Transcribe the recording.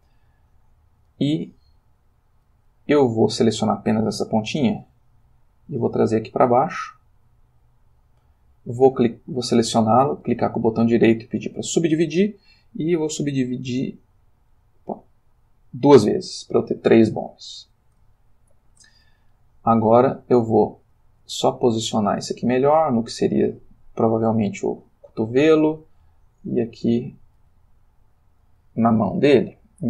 E eu vou selecionar apenas essa pontinha e vou trazer aqui para baixo. Vou selecioná-lo, clicar com o botão direito e pedir para subdividir. E eu vou subdividir 2 vezes, para eu ter 3 bônus. Agora eu vou só posicionar isso aqui melhor, no que seria provavelmente o cotovelo, e aqui na mão dele.